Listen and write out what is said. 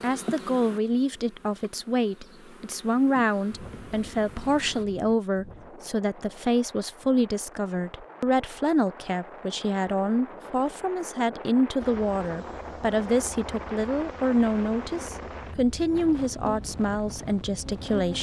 As the gull relieved it of its weight, it swung round and fell partially over so that the face was fully discovered. The red flannel cap which he had on fell from his head into the water, but of this he took little or no notice, continuing his odd smiles and gesticulations.